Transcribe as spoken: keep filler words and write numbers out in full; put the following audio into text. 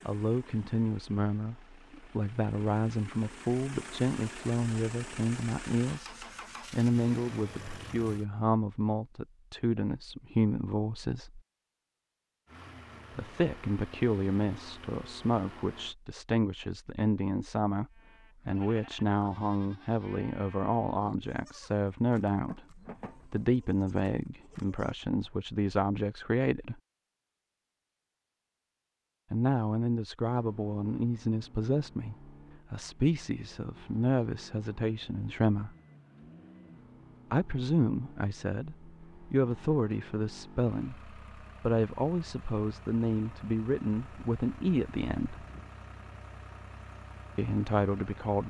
A low continuous murmur, like that arising from a full but gently flowing river, came to my ears, intermingled with the peculiar hum of multitudinous human voices. The thick and peculiar mist or smoke which distinguishes the Indian summer, and which now hung heavily over all objects, served, no doubt, to deepen the vague impressions which these objects created. And now an indescribable uneasiness possessed me, a species of nervous hesitation and tremor. "I presume," I said, "you have authority for this spelling, but I have always supposed the name to be written with an E at the end." "Entitled to be called